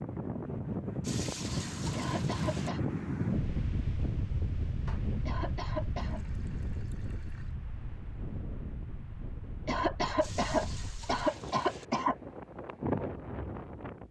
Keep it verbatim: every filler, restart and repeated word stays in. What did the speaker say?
(no speech)